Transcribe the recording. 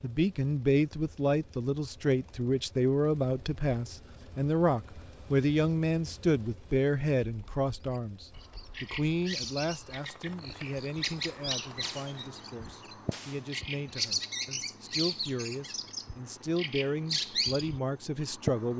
The beacon bathed with light the little strait through which they were about to pass, and the rock where the young man stood with bare head and crossed arms. The queen at last asked him if he had anything to add to the fine discourse he had just made to her. Still furious, and still bearing bloody marks of his struggle